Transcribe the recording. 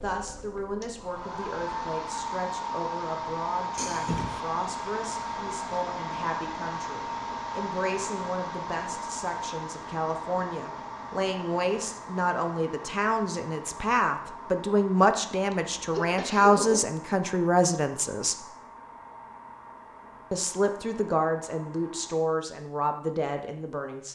Thus, the ruinous work of the earthquake stretched over a broad tract of prosperous, peaceful, and happy country, embracing one of the best sections of California, laying waste not only the towns in its path, but doing much damage to ranch houses and country residences. To slip through the guards and loot stores and rob the dead in the burning city.